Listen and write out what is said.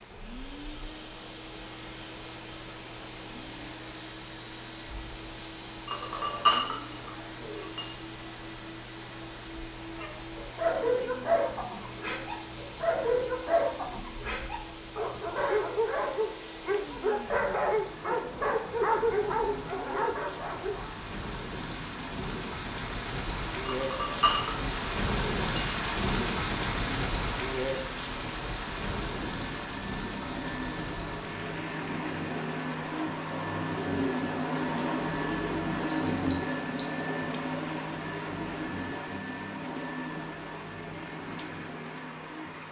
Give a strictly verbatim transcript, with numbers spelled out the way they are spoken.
(no speech)